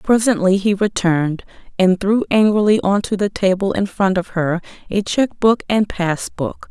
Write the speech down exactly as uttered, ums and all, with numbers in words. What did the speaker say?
Presently he returned and threw angrily onto the table in front of her a checkbook and passbook.